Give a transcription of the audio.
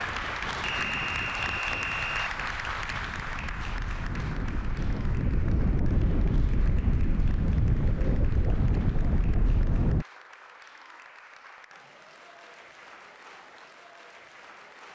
(no speech)